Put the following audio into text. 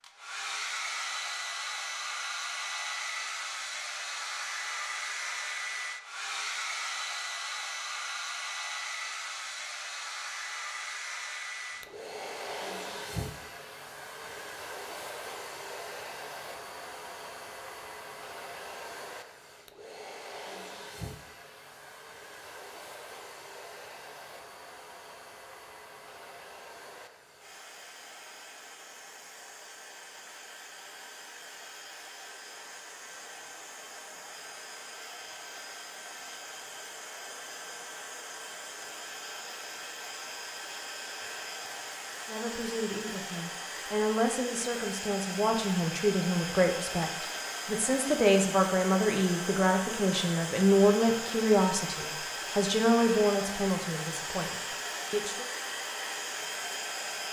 Never presumed to eat with him, and unless in the circumstance of watching him, treated him with great respect. But since the days of our grandmother Eve, the gratification of inordinate curiosity has generally borne its penalty in disappointment.